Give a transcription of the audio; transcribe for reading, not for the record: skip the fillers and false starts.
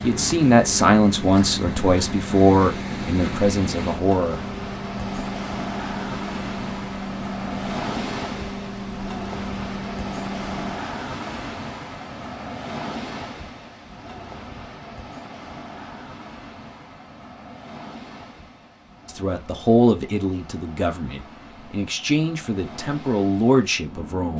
He had seen that silence once or twice before in the presence of a horror. Throughout the whole of Italy to the government, in exchange for the temporal lordship of Rome.